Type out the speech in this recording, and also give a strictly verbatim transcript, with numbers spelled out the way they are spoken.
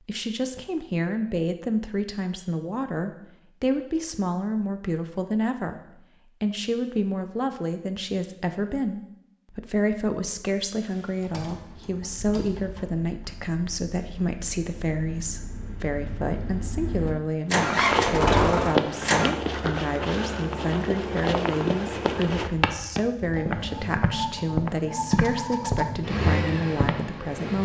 If she just came here and bathed them three times in the water, they would be smaller and more beautiful than ever, and she would be more lovely than she has ever been." But Fairyfoot was scarcely hungry at all, he was so eager for the night to come, so that he might see the fairies. Fairyfoot, and singularly enough, told all about himself and divers and sundry fairy ladies who had been so very much attached to him that he scarcely expected to find them alive at the present moment.